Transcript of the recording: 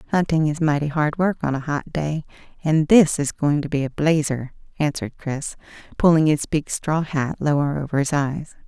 Hunting is mighty hard work on a hot day, and this is going to be a blazer," answered Chris, pulling his big straw hat lower over his eyes.